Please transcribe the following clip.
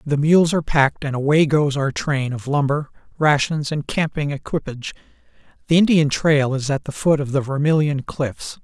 The mules are packed, and away goes our train of lumber, rations, and camping equipage. The Indian Trail is at the foot of the Vermilion Cliffs.